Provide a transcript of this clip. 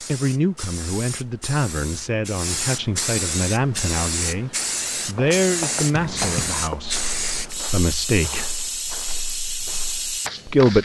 Every newcomer who entered the tavern said on catching sight of Madame Thénardier, "There is the master of the house." A mistake. Gilbert